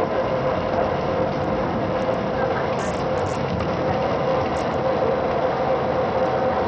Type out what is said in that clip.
(no speech)